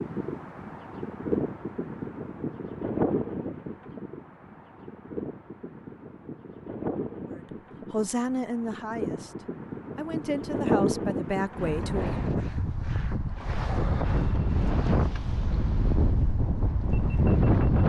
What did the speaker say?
Hosanna in the highest. I went into the house by the back way to